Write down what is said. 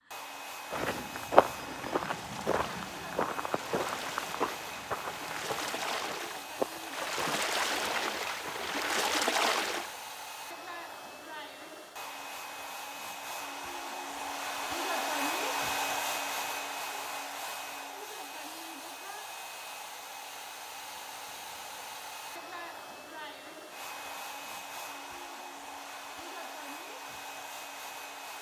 (no speech)